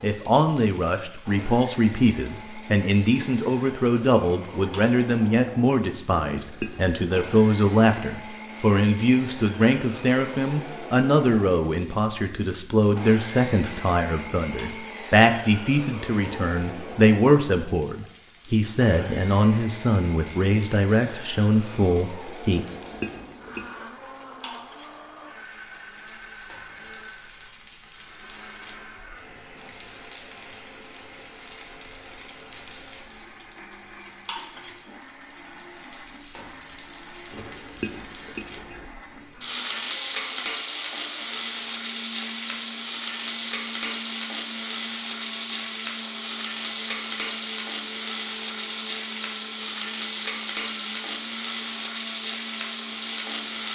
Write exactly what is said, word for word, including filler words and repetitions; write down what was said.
If on they rushed, repulse repeated, an indecent overthrow doubled would render them yet more despised, and to their foes a laughter. For in view stood rank of seraphim, another row in posture to explode their second tire of thunder. Back defeated to return, they worse abhorred. He said, and on his sun with rays direct shone full heat.